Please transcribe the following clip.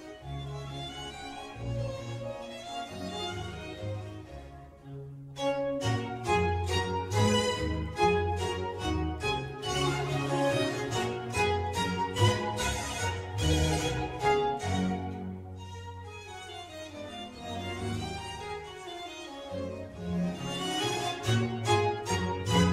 (no speech)